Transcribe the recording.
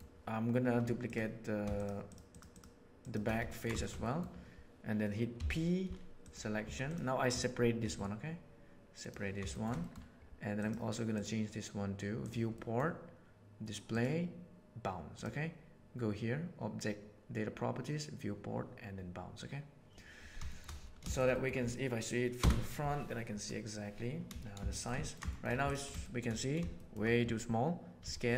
I'm gonna duplicate the back face as well, and then hit P selection. Now I separate this one, okay? Separate this one, and then I'm also gonna change this one to viewport, display, bounce, okay? Go here, object data properties, viewport, and then bounce, okay? So that we can, if I see it from the front, then I can see exactly the size. Right now we can see way too small. Scale.